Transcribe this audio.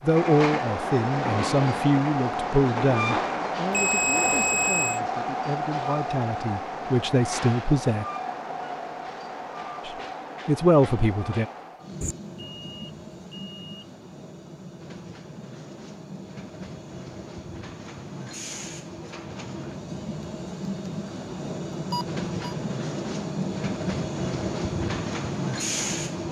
Though all are thin and some few looked pulled down, I was agreeably surprised at the evident vitality which they still possess. It's well for people to get.